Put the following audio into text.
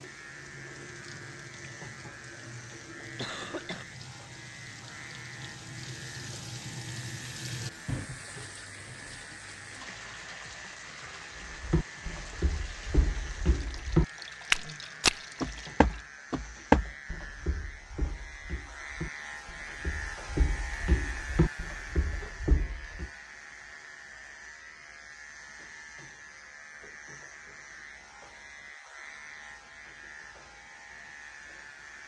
(no speech)